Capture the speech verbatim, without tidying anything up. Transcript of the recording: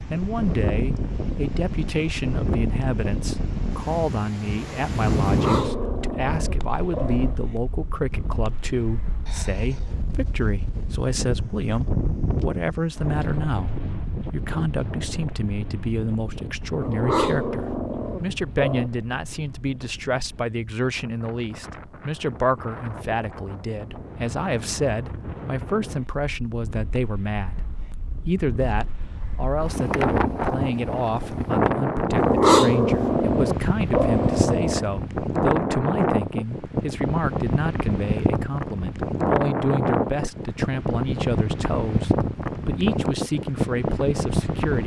And one day, a deputation of the inhabitants called on me at my lodgings to ask if I would lead the local cricket club to, say, victory. So I says, William, whatever is the matter now? Your conduct do seem to me to be of the most extraordinary character. Mister Benyon did not seem to be distressed by the exertion in the least. Mister Barker emphatically did. As I have said, my first impression was that they were mad. Either that, or else that they were playing it off on the unprotected stranger. It was kind of him to say so, though to my thinking, his remark did not convey a compliment, only doing their best to trample on each other's toes. But each was seeking for a place of security